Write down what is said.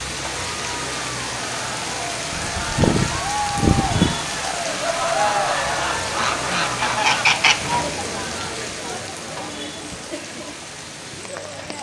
(no speech)